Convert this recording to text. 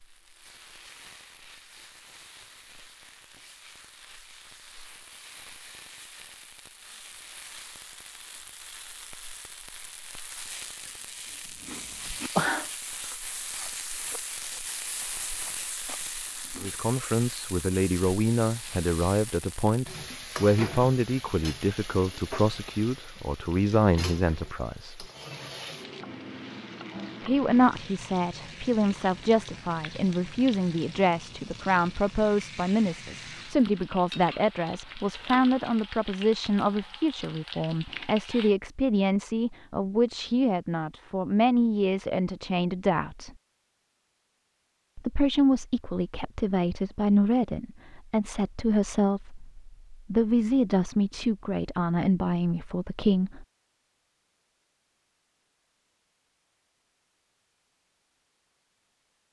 His conference with the Lady Rowena had arrived at a point where he found it equally difficult to prosecute or to resign his enterprise. He would not, he said, feel himself justified in refusing the address to the Crown proposed by ministers, simply because that address was founded on the proposition of a future reform, as to the expediency of which he had not for many years entertained a doubt. The Persian was equally captivated by Noureddin, and said to herself, "The vizier does me too great honor in buying me for the king.